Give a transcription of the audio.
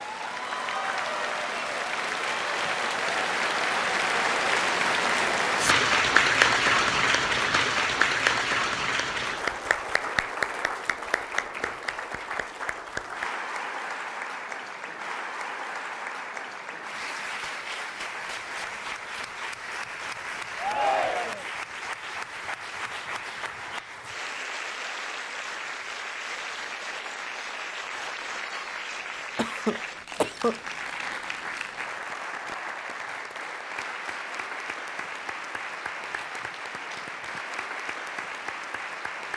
(no speech)